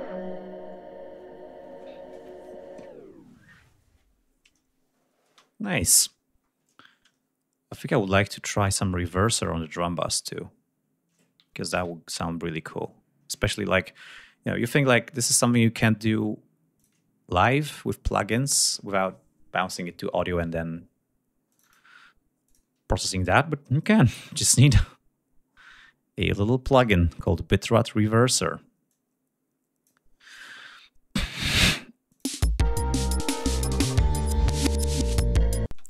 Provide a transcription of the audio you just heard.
Nice. I think I would like to try some reverser on the drum bass too, because that would sound really cool. Especially like, you know, you think like this is something you can't do live with plugins without bouncing it to audio and then processing that, but you can. Just need a little plugin called Bitrot Reverser.